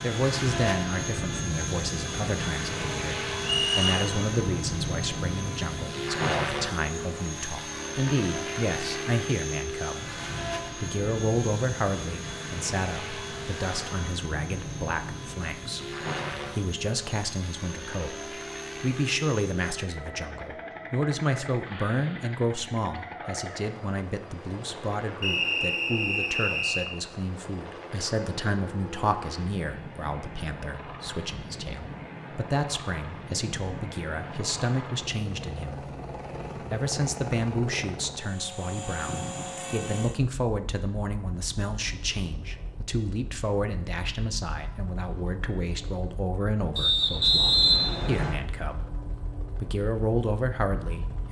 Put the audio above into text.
Their voices then are different from their voices at other times of the year, and that is one of the reasons why spring in the jungle is called the time of new talk. Indeed, yes, I hear, man cub. Bagheera rolled over hurriedly and sat up, the dust on his ragged, black flanks. He was just casting his winter coat. We be surely the masters of the jungle, nor does my throat burn and grow small, as it did when I bit the blue-spotted root that Oo the turtle said was clean food. I said the time of new talk is near, growled the panther, switching his tail. But that spring, as he told Bagheera, his stomach was changed in him. Ever since the bamboo shoots turned spotty brown, he had been looking forward to the morning when the smells should change. The two leaped forward and dashed him aside, and without word to waste rolled over and over, close log. Here, man cub. Bagheera rolled over hurriedly